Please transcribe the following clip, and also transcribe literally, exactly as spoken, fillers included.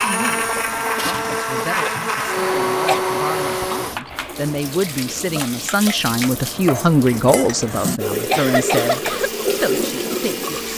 than they would be sitting in the sunshine with a few hungry gulls above them. Fern said, "Don't you think